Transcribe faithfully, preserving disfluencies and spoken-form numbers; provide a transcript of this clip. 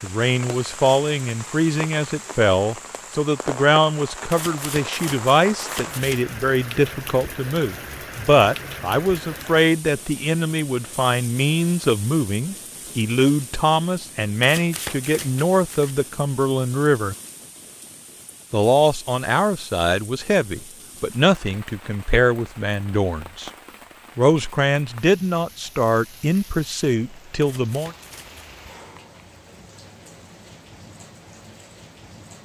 The rain was falling and freezing as it fell, so that the ground was covered with a sheet of ice that made it very difficult to move. But I was afraid that the enemy would find means of moving, elude Thomas, and manage to get north of the Cumberland River. The loss on our side was heavy, but nothing to compare with Van Dorn's. Rosecrans did not start in pursuit till the morning.